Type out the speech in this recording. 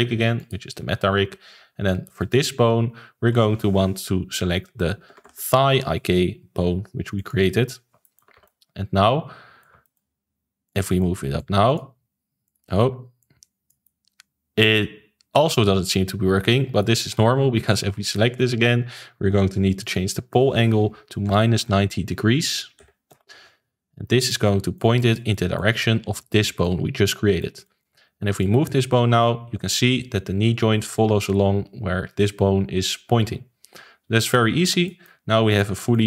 again, which is the meta rig. And then for this bone, we're going to want to select the thigh IK bone, which we created. And now, if we move it up now, it also doesn't seem to be working, but this is normal because if we select this again, we're going to need to change the pole angle to -90 degrees. And this is going to point it in the direction of this bone we just created. And if we move this bone now, you can see that the knee joint follows along where this bone is pointing. That's very easy. Now we have a fully